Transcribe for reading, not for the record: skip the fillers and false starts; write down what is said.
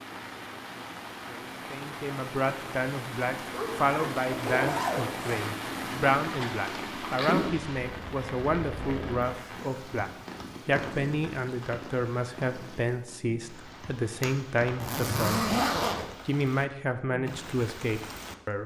Then came a brass band of black, followed by bands of gray, brown and black. Around his neck was a wonderful ruff of black. Jack Penny and the doctor must have been seized at the same time as us. Jimmy might have managed to escape.